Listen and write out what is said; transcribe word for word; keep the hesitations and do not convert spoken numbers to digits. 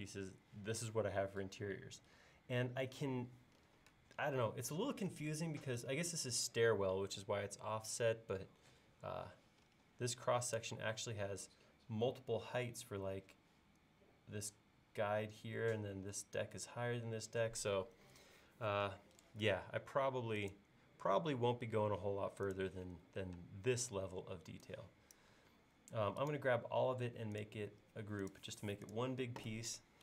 pieces. This is what I have for interiors. And I can, I don't know, it's a little confusing because I guess this is stairwell, which is why it's offset, but uh, this cross section actually has multiple heights for like this guide here, and then this deck is higher than this deck. So uh, yeah, I probably probably won't be going a whole lot further than, than this level of detail. Um, I'm gonna grab all of it and make it a group just to make it one big piece.